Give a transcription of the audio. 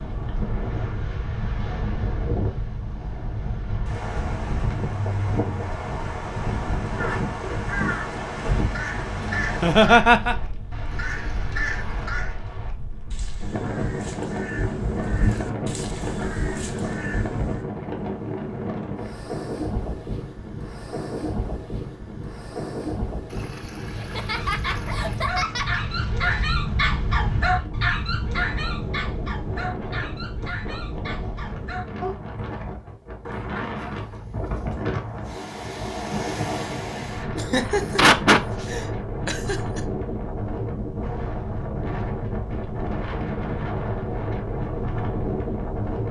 (no speech)